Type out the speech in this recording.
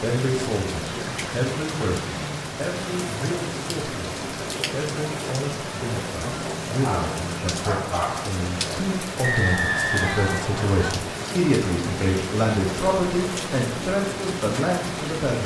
Every soldier, every person, every real citizen, every honest Democrat realizes that there are only two alternatives to the present situation. Immediately engage landed property and transfer the land to the peasants.